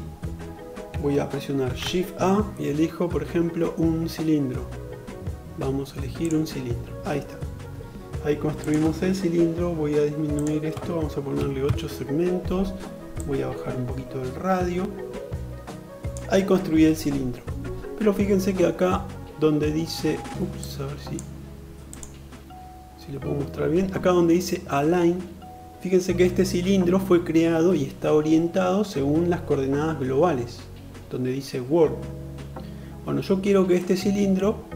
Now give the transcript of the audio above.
Voy a presionar Shift A y elijo, por ejemplo, un cilindro. Vamos a elegir un cilindro. Ahí está. Ahí construimos el cilindro. Voy a disminuir esto. Vamos a ponerle 8 segmentos. Voy a bajar un poquito el radio. Ahí construí el cilindro. Pero fíjense que acá donde dice... a ver si lo puedo mostrar bien. Acá donde dice Align. Fíjense que este cilindro fue creado y está orientado según las coordenadas globales. Donde dice World. Bueno, yo quiero que este cilindro